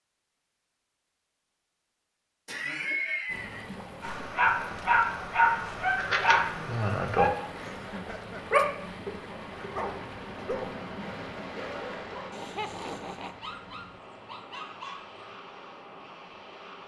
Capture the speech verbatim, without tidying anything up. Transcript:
Mana dong?